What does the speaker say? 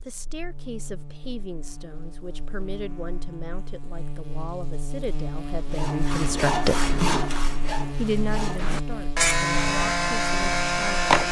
The staircase of paving stones, which permitted one to mount it like the wall of a citadel, had been reconstructed. He did not even start.